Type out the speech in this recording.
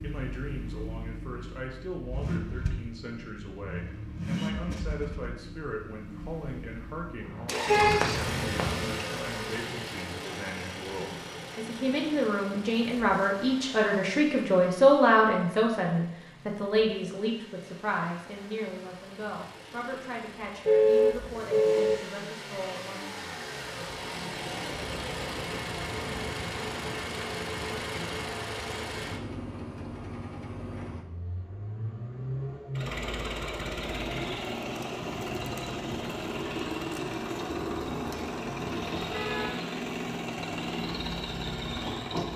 In my dreams along at first, I still wandered 13 centuries away, and my unsatisfied spirit went calling and harking all the vacancies of the vanished world. As he came into the room, Jane and Robert each uttered a shriek of joy so loud and so sudden that the ladies leaped with surprise and nearly let them go. Robert tried to catch her, even before they began to read the scroll among them.